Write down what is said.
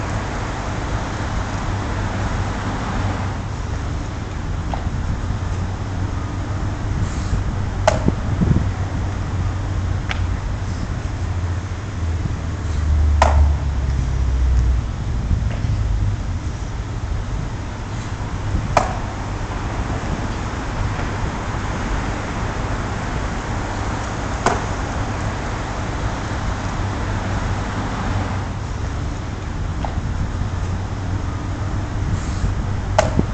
(no speech)